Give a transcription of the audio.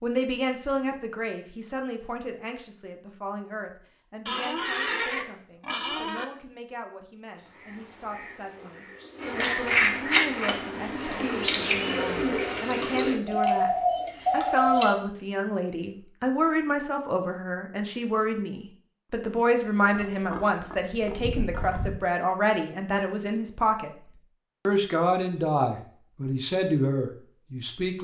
When they began filling up the grave, he suddenly pointed anxiously at the falling earth and began trying to say something, but no one could make out what he meant, and he stopped suddenly. There's been a continual look of expectation in my eyes, and I can't endure that. I fell in love with the young lady. I worried myself over her, and she worried me. But the boys reminded him at once that he had taken the crust of bread already, and that it was in his pocket. First go out and die. But he said to her, "You speak